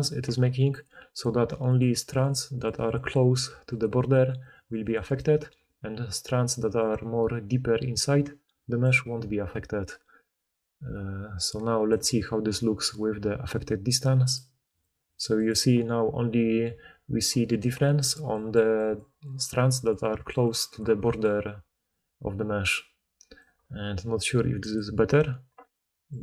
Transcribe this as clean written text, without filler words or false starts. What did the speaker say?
it is making so that only strands that are close to the border will be affected, and strands that are more deeper inside the mesh won't be affected. So now let's see how this looks with the affected distance. So you see now only we see the difference on the strands that are close to the border of the mesh. And not sure if this is better.